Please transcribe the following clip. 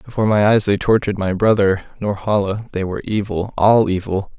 Before my eyes they tortured my brother, Norhala. They were evil, all evil.